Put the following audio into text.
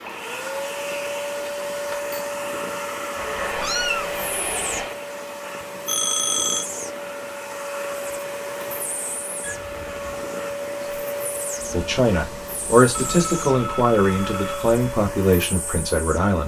China, or a statistical inquiry into the declining population of Prince Edward Island.